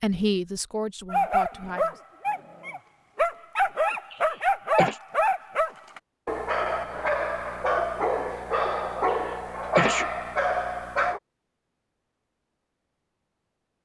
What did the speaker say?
And he, the scourged one, thought to hide himself.